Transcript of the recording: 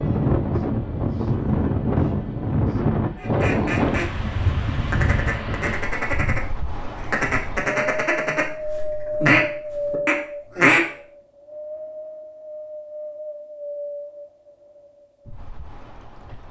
(no speech)